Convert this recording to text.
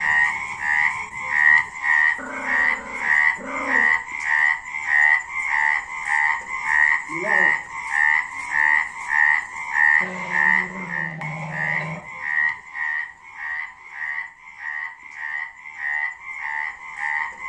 (no speech)